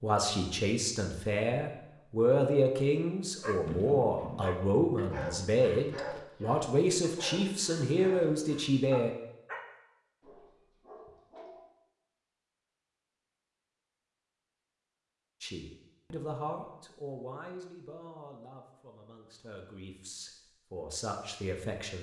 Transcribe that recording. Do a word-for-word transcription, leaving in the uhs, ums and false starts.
Was she chaste and fair? Were they a king's, or more a Roman's bed? What race of chiefs and heroes did she bear? She of the heart, or wisely bar love from amongst her griefs, for such the affection